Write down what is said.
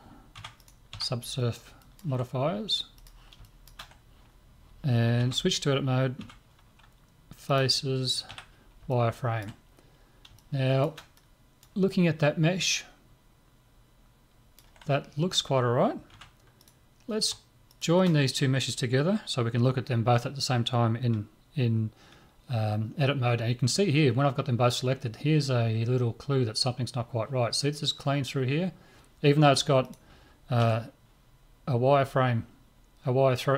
subsurf modifiers and switch to edit mode, faces, wireframe. Now looking at that mesh, that looks quite alright. Let's join these two meshes together so we can look at them both at the same time in edit mode. And you can see here when I've got them both selected, here's a little clue that something's not quite right. See, this is clean through here, even though it's got a wireframe